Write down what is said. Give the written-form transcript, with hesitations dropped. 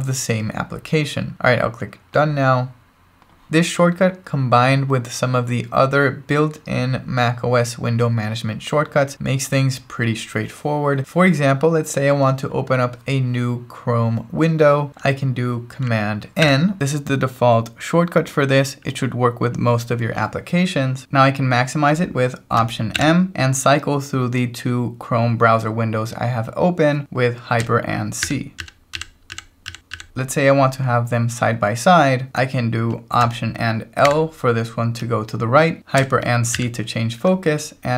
the same application. All right, I'll click Done now. This shortcut, combined with some of the other built-in macOS window management shortcuts, makes things pretty straightforward. For example, let's say I want to open up a new Chrome window. I can do Command N. This is the default shortcut for this. It should work with most of your applications. Now I can maximize it with Option M and cycle through the 2 Chrome browser windows I have open with Hyper and C. Let's say I want to have them side by side. I can do Option and L for this one to go to the right, Hyper and C to change focus, and